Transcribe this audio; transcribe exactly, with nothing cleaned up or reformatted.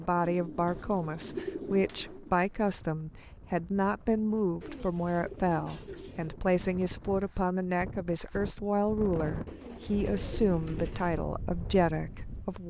body of Bar Comus, which, by custom, had not been moved from where it fell, and placing his foot upon the neck of his erstwhile ruler, he assumed the title of Jeddak of